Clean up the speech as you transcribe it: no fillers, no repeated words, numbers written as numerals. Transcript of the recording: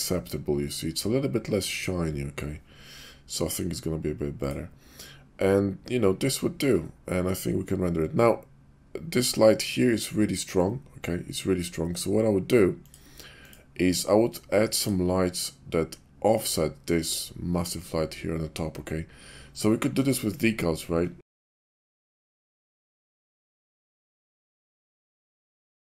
acceptable, you see. It's a little bit less shiny, okay? So I think it's going to be a bit better. And, you know, this would do. And I think we can render it. Now, this light here is really strong, okay? It's really strong. So what I would do is I would add some lights that offset this massive light here on the top, okay? So we could do this with decals, right?